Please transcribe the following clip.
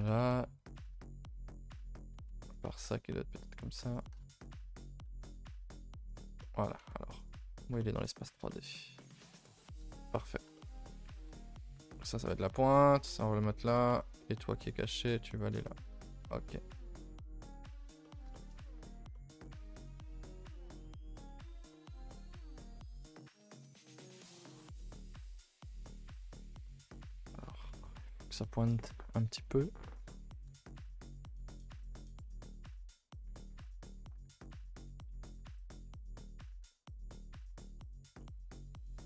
Là. À part ça qui doit être peut-être comme ça. Voilà, alors. Moi il est dans l'espace 3D. Parfait. Ça va être la pointe, ça on va le mettre là. Et toi qui es caché, tu vas aller là. Ok. Alors, que ça pointe un petit peu.